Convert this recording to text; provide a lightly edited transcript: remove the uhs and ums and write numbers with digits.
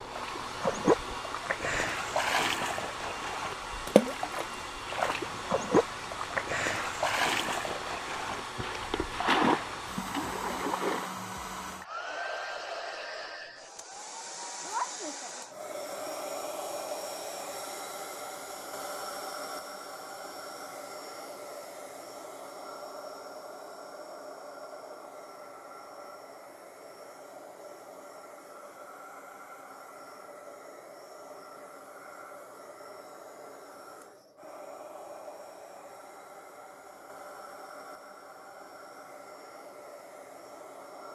(no speech)